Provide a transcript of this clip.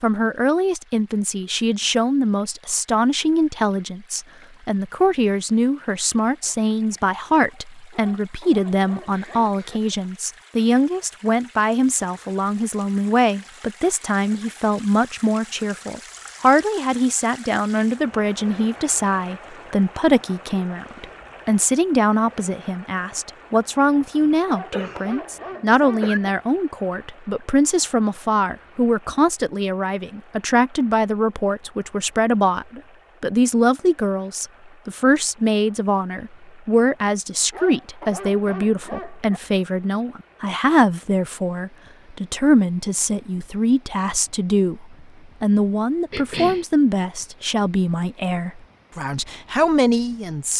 From her earliest infancy, she had shown the most astonishing intelligence, and the courtiers knew her smart sayings by heart and repeated them on all occasions. The youngest went by himself along his lonely way, but this time he felt much more cheerful. Hardly had he sat down under the bridge and heaved a sigh, than Puddocky came round, and sitting down opposite him, asked, "What's wrong with you now, dear prince?" Not only in their own court, but princes from afar, who were constantly arriving, attracted by the reports which were spread abroad. But these lovely girls, the first maids of honor, were as discreet as they were beautiful, and favored no one. "I have, therefore, determined to set you 3 tasks to do, and the one that performs them best shall be my heir." "Grounds, how many, and